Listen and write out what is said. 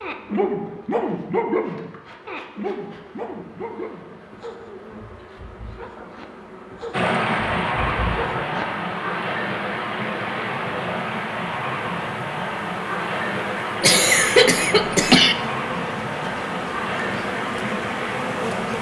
(no speech)